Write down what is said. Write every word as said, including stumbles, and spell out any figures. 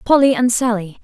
Polly and Sally.